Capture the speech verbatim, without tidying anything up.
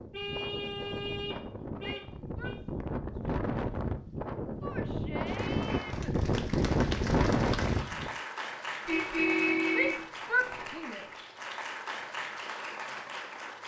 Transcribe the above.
For shame! Beep for penis.